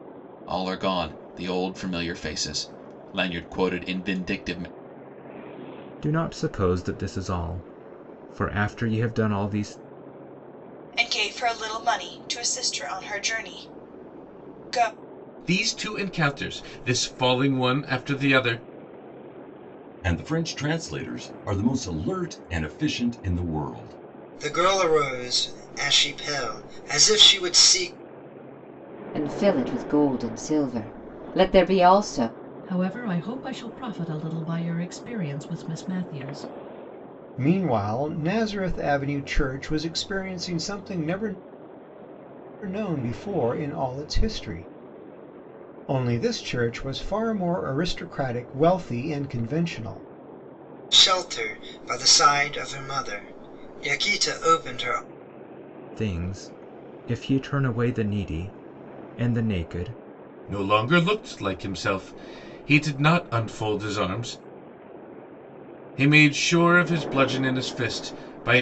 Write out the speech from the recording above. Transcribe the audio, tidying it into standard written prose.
All are gone, the old familiar faces, Lanyard quoted in vindictive. Do not suppose that this is all, for after ye have done all these... And gave her a little money to assist her on her journey. Go. These two encounters, this falling one after the other. And the French translators are the most alert and efficient in the world. The girl arose, ashy pale, as if she would seek... And fill it with gold and silver. Let there be also. However, I hope I shall profit a little by your experience with Miss Matthews. Meanwhile, Nazareth Avenue Church was experiencing something never known before in all its history. Only this church was far more aristocratic, wealthy, and conventional. Shelter by the side of her mother, Yaquita opened her things. If ye turn away the needy and the naked, no longer looked like himself. He did not unfold his arms. He made sure of his bludgeon in his fist